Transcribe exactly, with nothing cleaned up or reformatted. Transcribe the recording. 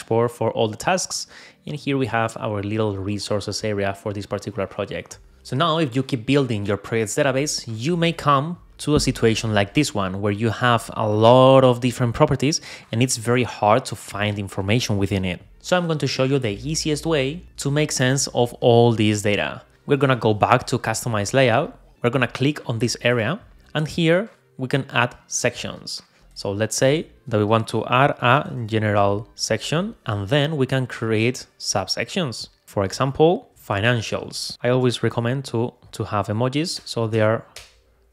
for, for all the tasks. And here we have our little resources area for this particular project. So now if you keep building your projects database, you may come to a situation like this one where you have a lot of different properties and it's very hard to find information within it. So I'm going to show you the easiest way to make sense of all this data. We're going to go back to customize layout. We're going to click on this area and here we can add sections. So let's say that we want to add a general section and then we can create subsections. For example, financials. I always recommend to, to have emojis so they are